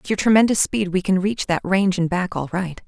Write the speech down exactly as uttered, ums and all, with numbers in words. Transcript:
Your tremendous speed, we can reach that range and back all right.